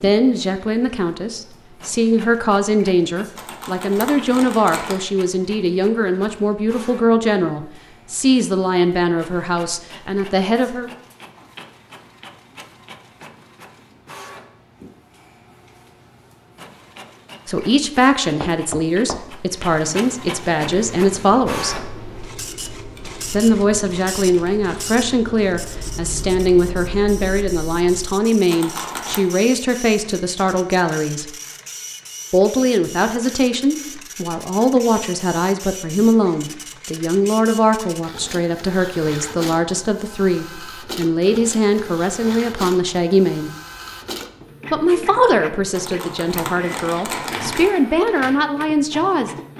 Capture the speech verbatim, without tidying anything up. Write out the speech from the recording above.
Then Jacqueline the Countess, seeing her cause in danger, like another Joan of Arc, though she was indeed a younger and much more beautiful girl general, seized the lion banner of her house, and at the head of her So each faction had its leaders, its partisans, its badges, and its followers. Then the voice of Jacqueline rang out fresh and clear, as standing with her hand buried in the lion's tawny mane, she raised her face to the startled galleries. Boldly and without hesitation, while all the watchers had eyes but for him alone, the young Lord of Arkle walked straight up to Hercules, the largest of the three, and laid his hand caressingly upon the shaggy mane. "But my father," persisted the gentle-hearted girl, "spear and banner are not lion's jaws.